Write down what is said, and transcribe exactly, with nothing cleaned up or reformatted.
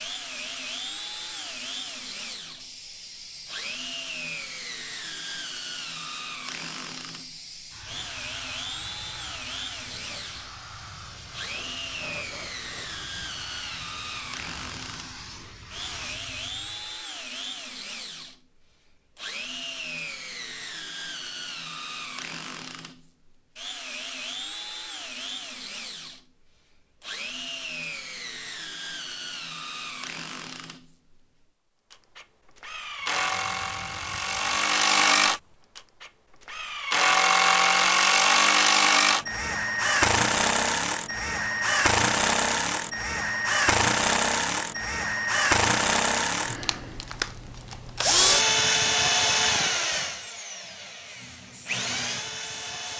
(no speech)